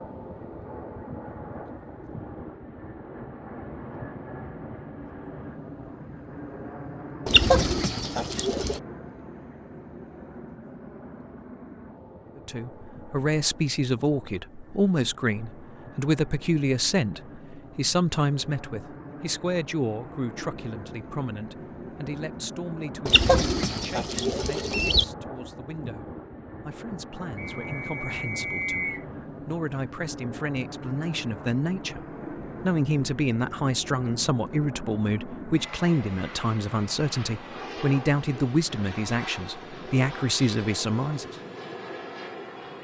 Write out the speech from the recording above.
A rare species of orchid, almost green, and with a peculiar scent, he sometimes met with. His square jaw grew truculently prominent, and he leapt stormily to his feet, shaking his clenched fist towards the window. My friend's plans were incomprehensible to me, nor had I pressed him for any explanation of their nature, knowing him to be in that high-strung and somewhat irritable mood which claimed him at times of uncertainty, when he doubted the wisdom of his actions, the accuracies of his surmises.